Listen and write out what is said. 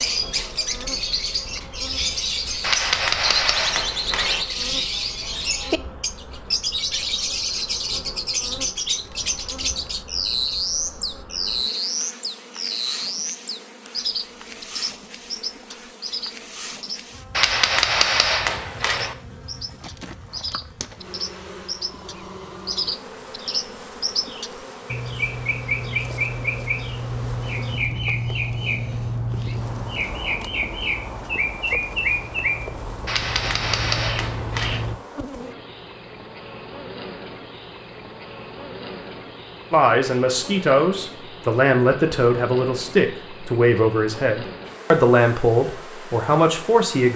Flies and mosquitoes. The lamb let the toad have a little stick to wave over his head. The lamb pulled, or how much force he